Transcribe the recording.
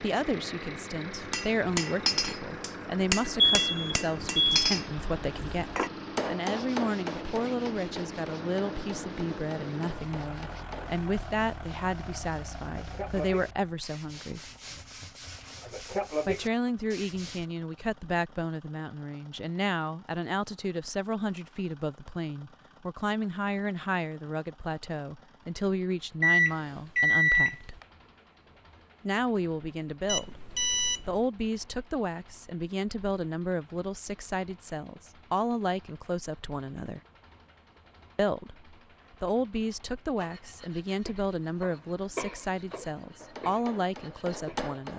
The others who can stint, they are only working people, and they must accustom themselves to be content with what they can get. And every morning the poor little wretches got a little piece of bee bread and nothing more, and with that they had to be satisfied, though they were ever so hungry. By trailing through Egan Canyon, we cut the backbone of the mountain range, and now, at an altitude of several hundred feet above the plain, we're climbing higher and higher the rugged plateau until we reach 9 Mile and Unpacked. Now we will begin to build. The old bees took the wax and began to build a number of little 6-sided cells, all alike and close up to one another. Build. The old bees took the wax and began to build a number of little 6-sided cells, all alike and close up to one another.